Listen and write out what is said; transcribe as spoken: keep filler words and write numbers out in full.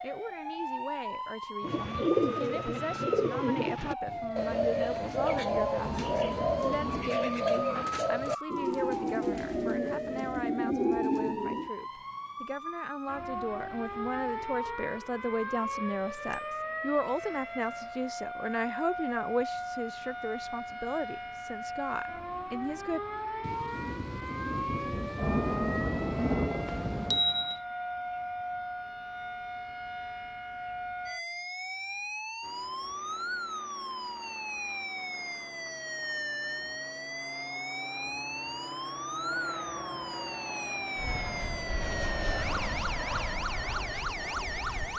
It were an easy way, Archie rejoined, to commit possession to nominate a puppet from among the nobles over your vassals, and then to give him leave. I must leave you here with the governor, for in half an hour I mount and ride away with my troop." The governor unlocked a door, and with one of the torch-bearers led the way down some narrow steps. "You are old enough now to do so, and I hope do not wish to shirk the responsibility, since God, in his good